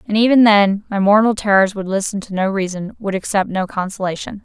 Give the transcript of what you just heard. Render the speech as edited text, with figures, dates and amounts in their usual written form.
And even then, my mortal terrors would listen to no reason, would accept no consolation.